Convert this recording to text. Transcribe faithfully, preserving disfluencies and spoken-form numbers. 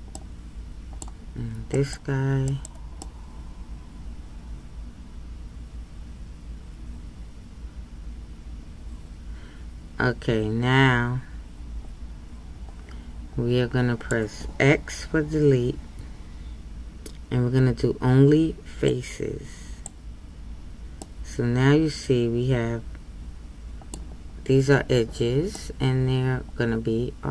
This guy. Okay, now we are going to press X for delete, and we're going to do only faces. So now you see we have, these are edges, and they're going to be